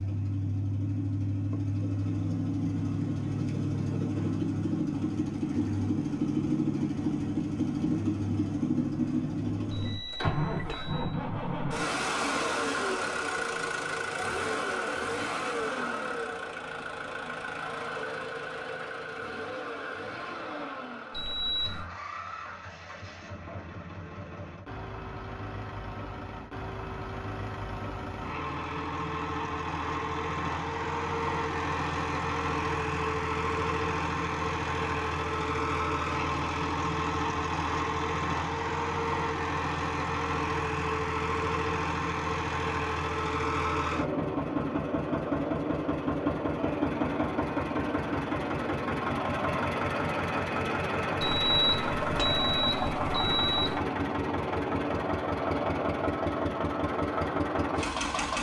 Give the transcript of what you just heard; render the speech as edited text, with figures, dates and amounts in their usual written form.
(no speech)